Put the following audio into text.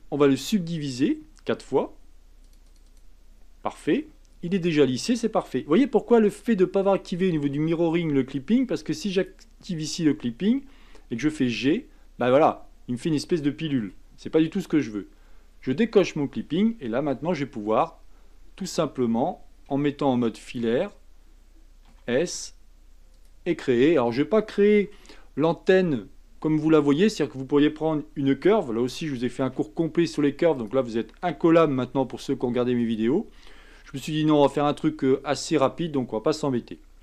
On va le subdiviser 4 fois. Parfait. Il est déjà lissé, c'est parfait. Vous voyez pourquoi le fait de ne pas avoir activé au niveau du mirroring le clipping, parce que si j'active ici le clipping et que je fais G, ben voilà, il me fait une espèce de pilule. C'est pas du tout ce que je veux. Je décoche mon clipping et là maintenant je vais pouvoir tout simplement, en mettant en mode filaire, S, et créer. Alors je ne vais pas créer l'antenne comme vous la voyez, c'est-à-dire que vous pourriez prendre une curve. Là aussi je vous ai fait un cours complet sur les curves, donc là vous êtes incollable maintenant pour ceux qui ont regardé mes vidéos. Je me suis dit non, on va faire un truc assez rapide, donc on va pas s'embêter.